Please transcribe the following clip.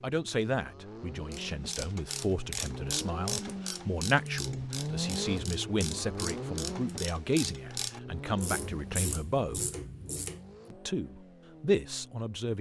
"I don't say that," rejoined Shenstone with forced attempt at a smile, more natural as he sees Miss Wynne separate from the group they are gazing at and come back to reclaim her bow. 2. This on observing